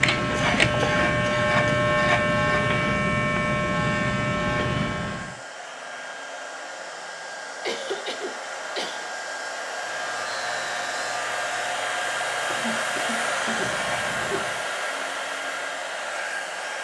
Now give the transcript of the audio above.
(no speech)